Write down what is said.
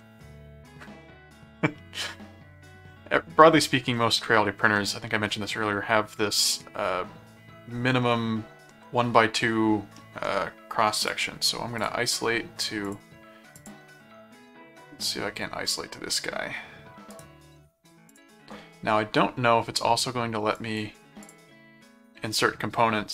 Broadly speaking, most Creality printers, I think I mentioned this earlier, have this minimum 1x2 cross-section. So I'm going to isolate to... Let's see if I can isolate to this guy. Now I don't know if it's also going to let me insert components